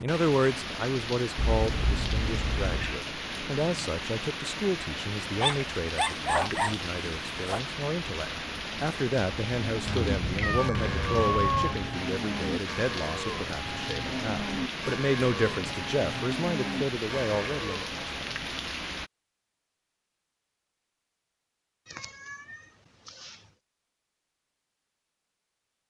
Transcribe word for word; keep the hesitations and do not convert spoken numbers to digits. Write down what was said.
In other words, I was what is called a distinguished graduate, and as such I took to school teaching as the only trade I could find that need neither experience nor intellect. After that, the hen house stood empty, and the woman had to throw away chicken feed every day at a dead loss or perhaps a shaving half. But it made no difference to Jeff, for his mind had floated away already in the past.